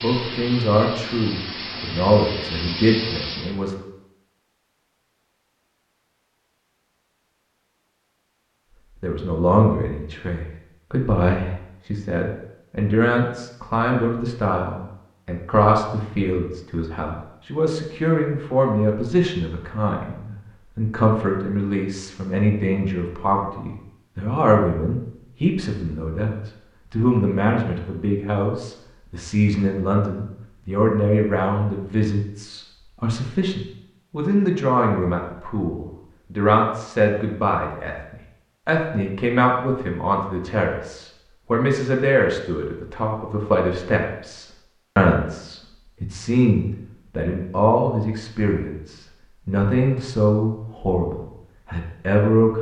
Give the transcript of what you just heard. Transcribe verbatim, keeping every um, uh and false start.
Both things are true. The knowledge that he did catch me was... There was no longer any tray. "Goodbye," she said, and Durrance climbed over the stile and crossed the fields to his house. She was securing for me a position of a kind, and comfort and release from any danger of poverty. There are women, heaps of them no doubt, to whom the management of a big house, the season in London, the ordinary round of visits are sufficient. Within the drawing-room at the pool, Durrance said goodbye to Ethne. Ethne came out with him onto the terrace, where Missus Adair stood at the top of the flight of steps. Durrance, it seemed that in all his experience, nothing so horrible had ever occurred.